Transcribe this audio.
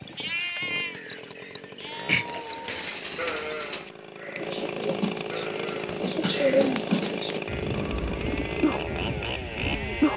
(no speech)